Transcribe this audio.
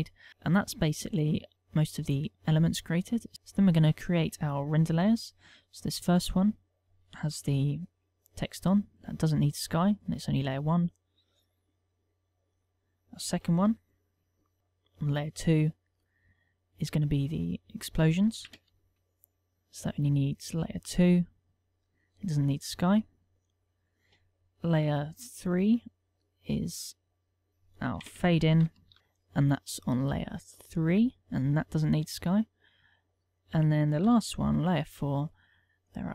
And that's basically most of the elements created. So then we're going to create our render layers. So this first one has the text on, that doesn't need sky, and it's only layer 1. Our second one, on layer 2, is going to be the explosions. So that only needs layer 2, it doesn't need sky. Layer 3 is our fade in, and that's on layer 3, and that doesn't need sky. And then the last one, layer 4,